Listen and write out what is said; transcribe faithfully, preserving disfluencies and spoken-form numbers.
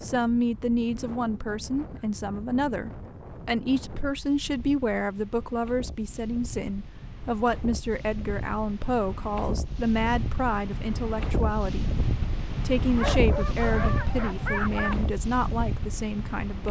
Some meet the needs of one person and some of another, and each person should beware of the book lover's besetting sin, of what Mister Edgar Allan Poe calls the mad pride of intellectuality, taking the shape of arrogant pity for the man who does not like the same kind of books.